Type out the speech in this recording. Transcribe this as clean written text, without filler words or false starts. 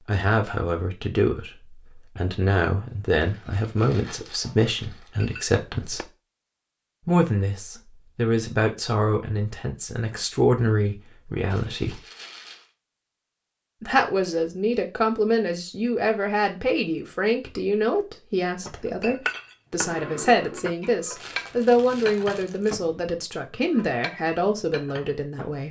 I have, however, to do it, and now and then I have moments of submission and acceptance. More than this, there is about sorrow an intense and extraordinary reality. That was as neat a compliment as you ever had paid you, Frank. Do you know it? He asked the other, the side of his head at seeing this, as though wondering whether the missile that had struck him there had also been loaded in that way.